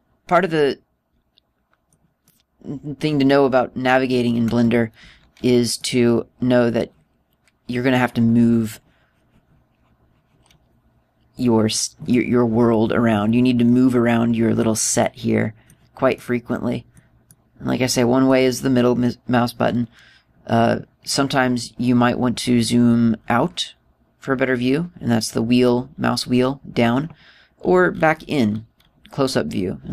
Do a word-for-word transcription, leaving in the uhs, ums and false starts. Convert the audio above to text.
part of the thing to know about navigating in Blender is to know that you're going to have to move your, your your world around. You need to move around your little set here quite frequently. And like I say, one way is the middle mouse button. Uh, sometimes you might want to zoom out for a better view, and that's the wheel, mouse wheel, down, or back in, close-up view.